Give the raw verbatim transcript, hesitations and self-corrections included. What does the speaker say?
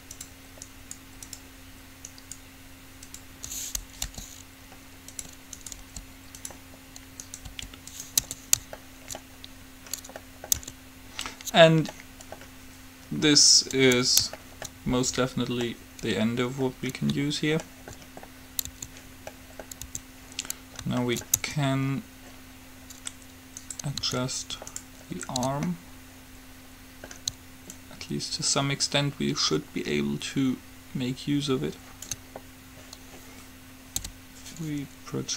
And this is most definitely the end of what we can use here. Now we can adjust the arm. At least to some extent we should be able to make use of it. We project